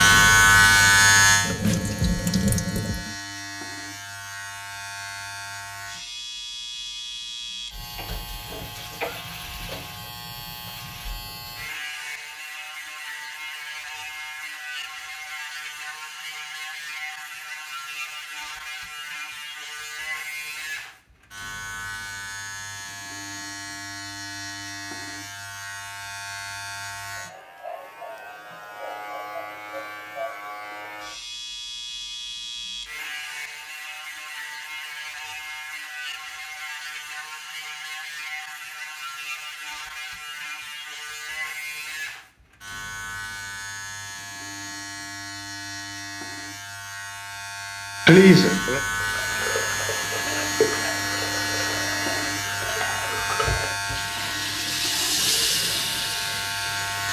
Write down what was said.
Please.